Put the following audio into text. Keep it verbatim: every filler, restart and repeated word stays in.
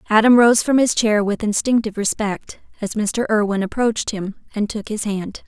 Adam rose from his chair with instinctive respect as Mister Irwin approached him and took his hand.